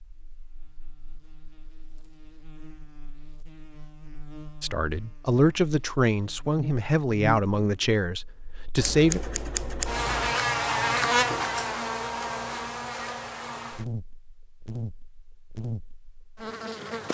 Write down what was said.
started, a lurch of the train swung him heavily out among the chairs. To save it,